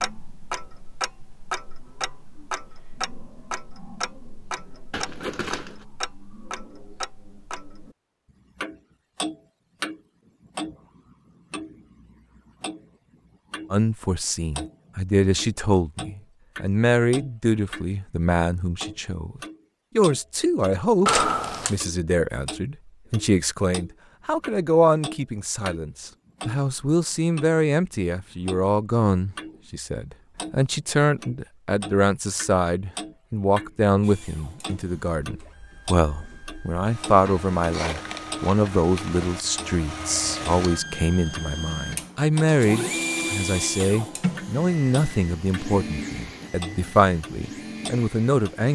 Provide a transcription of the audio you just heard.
Unforeseen, I did as she told me, and married dutifully the man whom she chose. Yours too, I hope, Mrs. Adair answered, and she exclaimed, how could I go on keeping silence? The house will seem very empty after you are all gone, she said, and she turned at Durrance's side and walked down with him into the garden. Well, when I thought over my life, one of those little streets always came into my mind. I married, as I say, knowing nothing of the important thing, defiantly, and with a note of anger